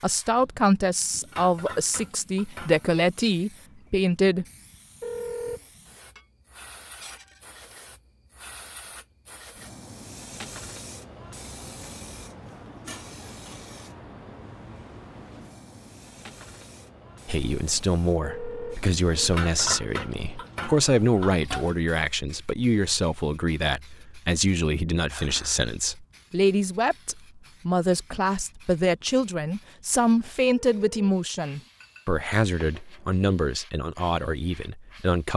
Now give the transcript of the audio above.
A stout countess of 60, décolleté, painted. Hate you and still more, because you are so necessary to me. Of course, I have no right to order your actions, but you yourself will agree that, as usually, he did not finish his sentence. Ladies wept, mothers clasped their children, some fainted with emotion. Or hazarded on numbers and on odd or even, and on